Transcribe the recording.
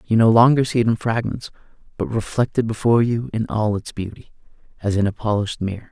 You no longer see it in fragments, but reflected before you in all its beauty, as in a polished mirror.